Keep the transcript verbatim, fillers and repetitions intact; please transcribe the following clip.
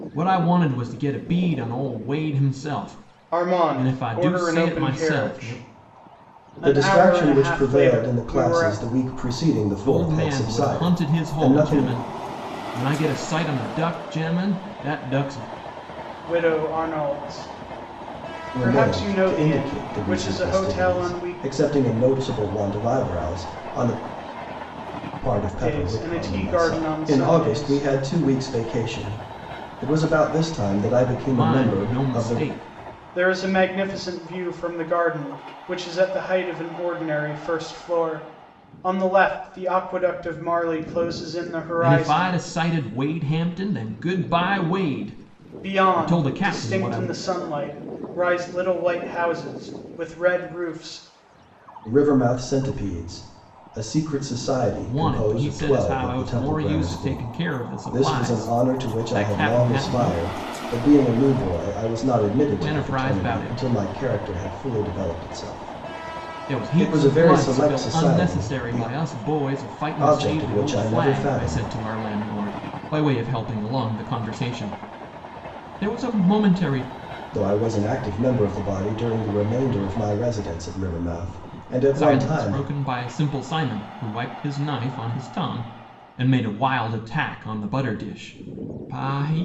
What I wanted was to get a bead on old Wade himself. Armand, and if I do say it myself... The distraction which prevailed in the classes the week preceding the fall had subsided, hunted his hole, and nothing... Gentlemen. When I get a sight on a duck, gentlemen, that duck's... Widow Arnold's. Perhaps you know the inn, which is a hotel on week... Accepting a noticeable want of eyebrows on the part of Pepper and a tea garden on In August, we had two weeks vacation. It was about this time that I became a member of the... There is a magnificent view from the garden, which is at the height of an ordinary first floor. On the left, the aqueduct of Marley closes in the horizon. And if I'd have sighted Wade Hampton, then goodbye, Wade. Beyond, told the captain distinct what in the sunlight, rise little white houses with red roofs. Rivermouth Centipedes, a secret society composed of twelve of the Temple Grammar School. This was an honor to which I had long aspired, but being a new boy, I was not admitted to the fraternity until my character had fully developed itself. It was a very select society. Unnecessary by us boys of fighting to save the old flag, I said to our landlord, by way of helping along the conversation. There was a momentary... Though I was an active member of the body during the remainder of my residence at Rivermouth, and at one time... broken by Simple Simon, who wiped his knife on his tongue, and made a wild attack on the butter dish. Pie.